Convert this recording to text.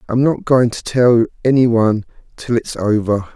I'm not going to tell anyone till it's over.